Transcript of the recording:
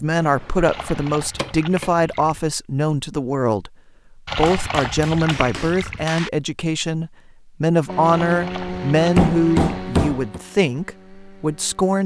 men are put up for the most dignified office known to the world. Both are gentlemen by birth and education, men of honor, men who, you would think, would scorn